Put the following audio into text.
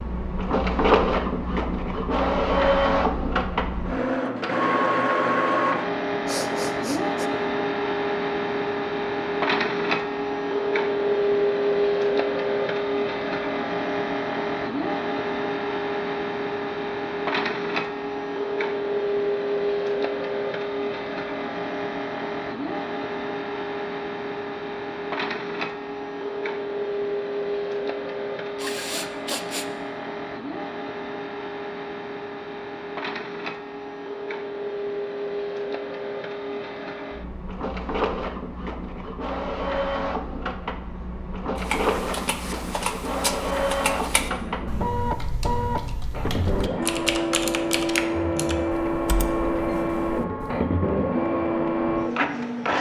(no speech)